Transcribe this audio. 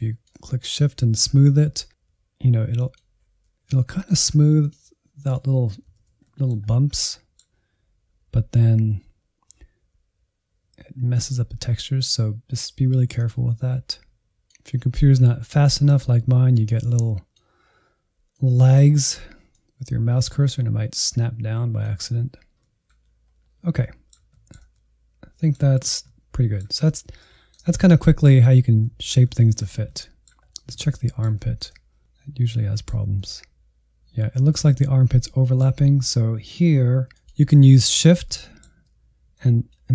If you click Shift and smooth it, you know, it'll kind of smooth out little bumps, but then it messes up the textures. So just be really careful with that. If your computer's not fast enough like mine, you get little lags with your mouse cursor and it might snap down by accident. Okay, I think that's pretty good. So that's kind of quickly how you can shape things to fit. Let's check the armpit. It usually has problems. Yeah, it looks like the armpit's overlapping. So here you can use Shift and